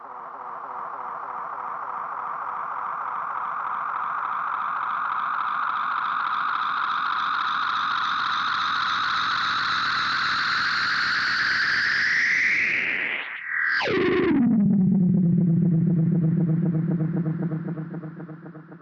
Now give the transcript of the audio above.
(no speech)